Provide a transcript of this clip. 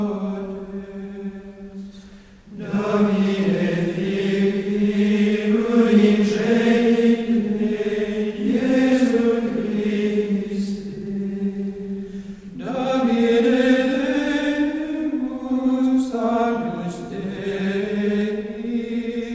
(no speech)